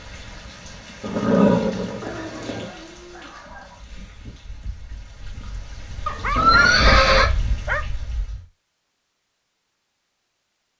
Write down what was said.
(no speech)